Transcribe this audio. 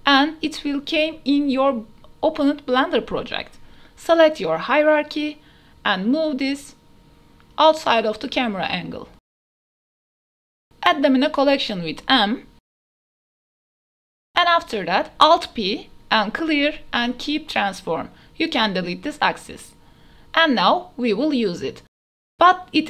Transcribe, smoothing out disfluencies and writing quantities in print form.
and it will come in your opened Blender project. Select your hierarchy and move this outside of the camera angle. Add them in a collection with M, and after that Alt-P and clear and keep transform. You can delete this axis. And now we will use it. But it